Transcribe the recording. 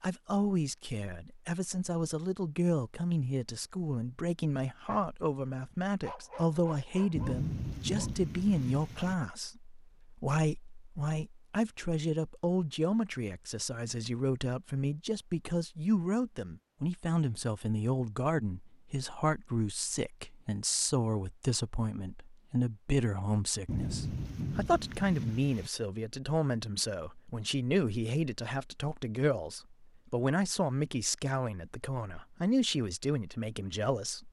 I've always cared, ever since I was a little girl coming here to school and breaking my heart over mathematics, although I hated them, just to be in your class. Why, I've treasured up old geometry exercises you wrote out for me just because you wrote them. When he found himself in the old garden, his heart grew sick and sore with disappointment and a bitter homesickness. I thought it kind of mean of Sylvia to torment him so, when she knew he hated to have to talk to girls. But when I saw Mickey scowling at the corner, I knew she was doing it to make him jealous.